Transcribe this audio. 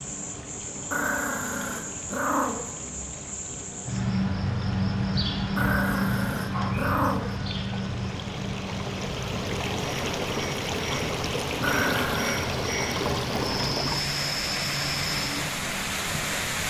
(no speech)